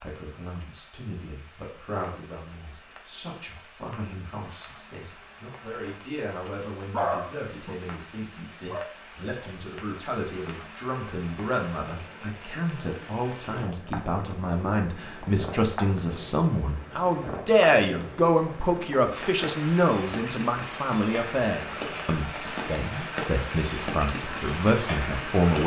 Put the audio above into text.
I could have announced timidly but proudly downwards, "Such a fine house as this! Not very dear, however, when you deserted him in his infancy, and left him to the brutality of his drunken grandmother." I can't at all times keep out of my mind mistrustings of someone. "How dare you go and poke your officious nose into my family affairs?" "Then," said Mrs. Spicer, reversing her former